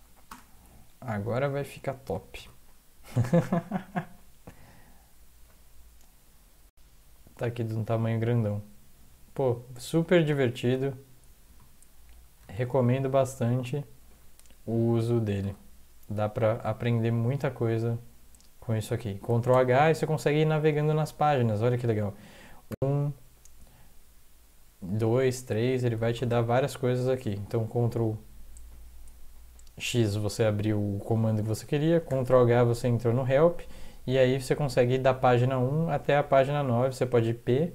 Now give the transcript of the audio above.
Agora vai ficar top. Tá aqui de um tamanho grandão. Pô, super divertido. Recomendo bastante o uso dele. Dá pra aprender muita coisa com isso aqui. Ctrl H e você consegue ir navegando nas páginas. Olha que legal. 1, 2, 3, ele vai te dar várias coisas aqui. Então, Ctrl X você abriu o comando que você queria, Ctrl H você entrou no Help, e aí você consegue ir da página 1 até a página 9, você pode ir P,